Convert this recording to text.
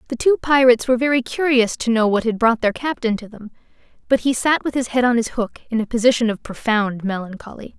The two pirates were very curious to know what had brought their captain to them, but he sat with his head on his hook in a position of profound melancholy.